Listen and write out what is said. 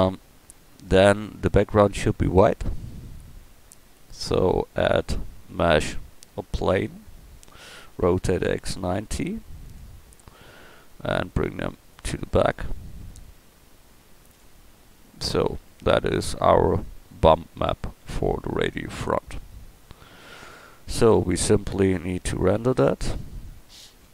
then the background should be white. So add mesh or plane, rotate X 90 and bring them to the back. So that is our bump map for the radio front. So we simply need to render that.